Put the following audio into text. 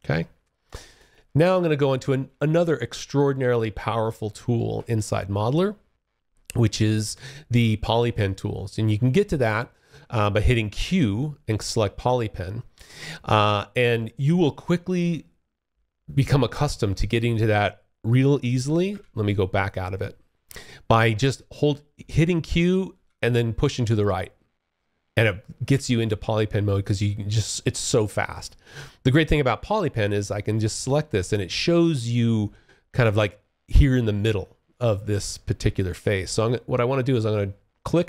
Okay. Now I'm going to go into another extraordinarily powerful tool inside Modeler, which is the PolyPen tools. And you can get to that by hitting Q and select PolyPen. And you will quickly become accustomed to getting to that real easily. Let me go back out of it. By just hitting Q and then pushing to the right. And it gets you into PolyPen mode because it's so fast. The great thing about PolyPen is I can just select this and it shows you kind of like here in the middle of this particular face. So what I want to do is I'm going to click